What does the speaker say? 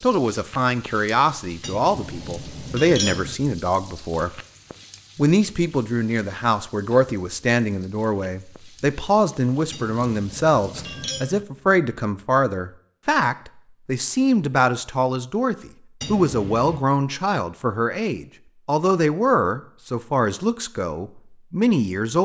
till it was a fine curiosity to all the people, for they had never seen a dog before. When these people drew near the house where Dorothy was standing in the doorway, they paused and whispered among themselves, as if afraid to come farther. In fact, they seemed about as tall as Dorothy, who was a well-grown child for her age, although they were, so far as looks go, many years older.